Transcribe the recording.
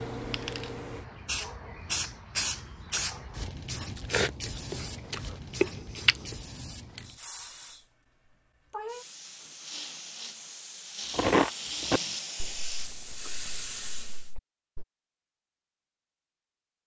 (no speech)